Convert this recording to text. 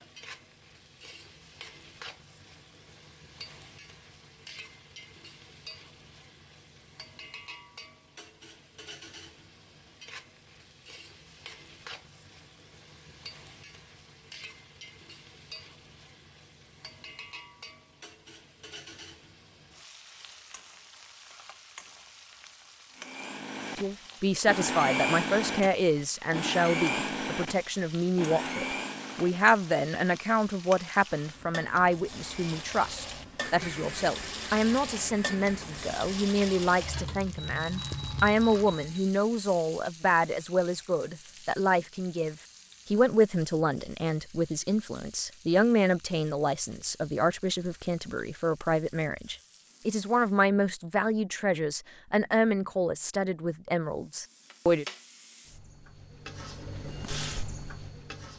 Be satisfied that my first care is, and shall be, the protection of Mimi Watford. We have, then, an account of what happened from an eyewitness whom we trust. That is yourself. I am not a sentimental girl who merely likes to thank a man. I am a woman who knows all, of bad as well as good, that life can give. He went with him to London, and, with his influence, the young man obtained the licence of the Archbishop of Canterbury for a private marriage. It is one of my most valued treasures, an ermine collar studded with emeralds.